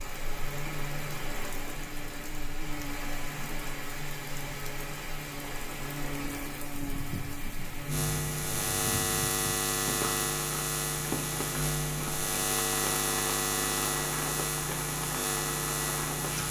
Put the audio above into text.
(no speech)